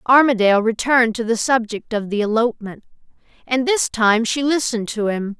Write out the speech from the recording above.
Armadale returned to the subject of the elopement, and this time she listened to him.